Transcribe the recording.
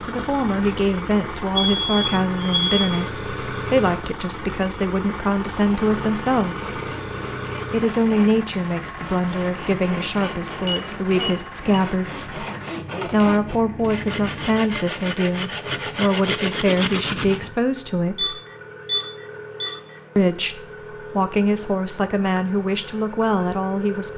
To the former he gave vent to all his sarcasm and bitterness. They liked it just because they wouldn't condescend to it themselves. It is only nature makes the blunder of giving the sharpest swords the weakest scabbards. Now our poor boy could not stand this ordeal, nor would it be fair he should be exposed to it. Ridge, walking his horse like a man who wished to look well at all he was